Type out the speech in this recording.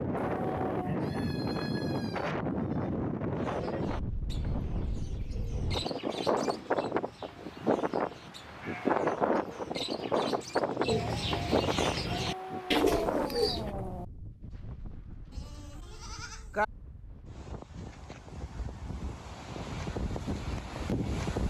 (no speech)